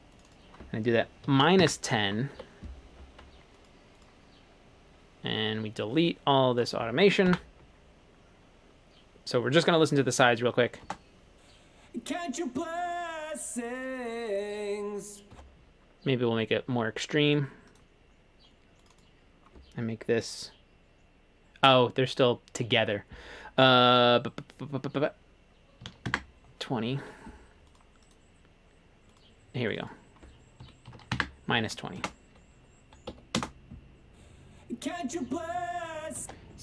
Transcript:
I do that -10. And we delete all this automation. So we're just going to listen to the sides real quick. Count your blessings. Maybe we'll make it more extreme. And make this... Oh, they're still together. 20. Here we go. -20.